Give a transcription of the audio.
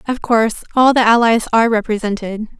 Of course, all the allies are represented.